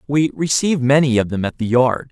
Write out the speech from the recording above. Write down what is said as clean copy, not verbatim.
We receive many of them at the yard.